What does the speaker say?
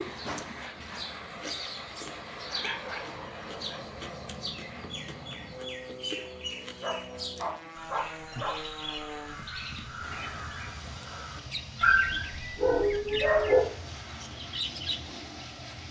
(no speech)